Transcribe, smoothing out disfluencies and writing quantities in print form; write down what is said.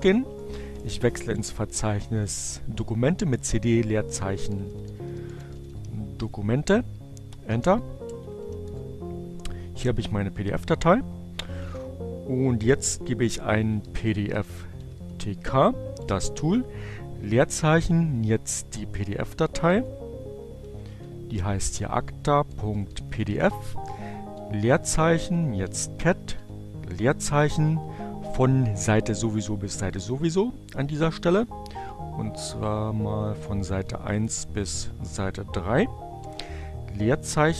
Login. Ich wechsle ins Verzeichnis Dokumente mit CD Leerzeichen Dokumente. Enter. Hier habe ich meine PDF-Datei. Und jetzt gebe ich ein PDF-TK, das Tool, Leerzeichen, jetzt die PDF-Datei. Die heißt hier acta.pdf, Leerzeichen, jetzt cat, Leerzeichen, von Seite sowieso bis Seite sowieso an dieser Stelle. Und zwar mal von Seite 1 bis Seite 3. Leerzeichen.